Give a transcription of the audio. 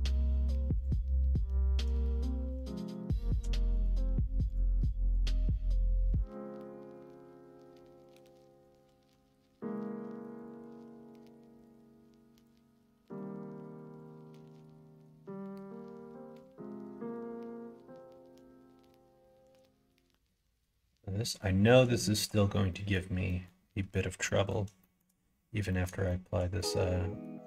I know this is still going to give me a bit of trouble, even after I apply this